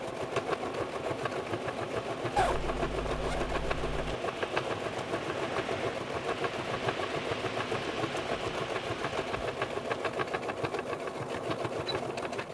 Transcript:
(no speech)